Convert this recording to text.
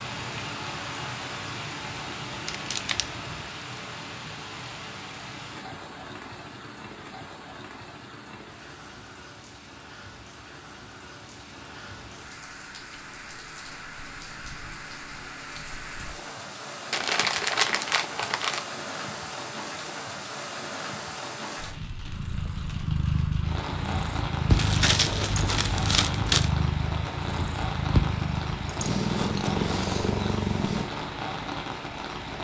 (no speech)